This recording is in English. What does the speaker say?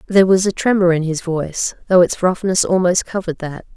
There was a tremor in his voice, though its roughness almost covered that.